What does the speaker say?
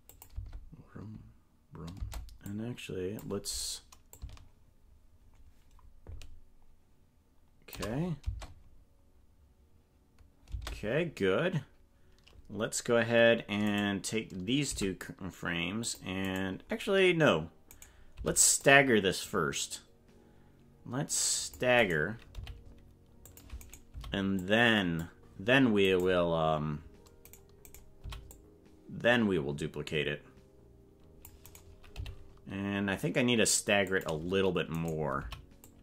And actually, let's... Okay. Okay, good. Let's go ahead and take these two frames and... Actually, no. Let's stagger this first. Let's stagger. And then we will duplicate it. And I think I need to stagger it a little bit more.